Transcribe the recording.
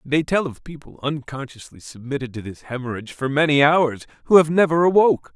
They tell of people unconsciously submitted to this hemorrhage for many hours who have never awoke.